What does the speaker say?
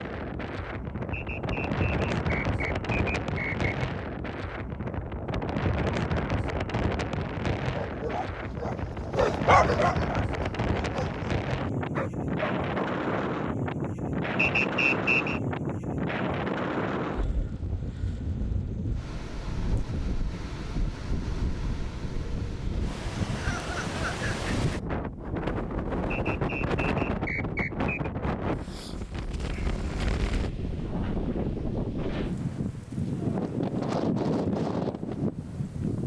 (no speech)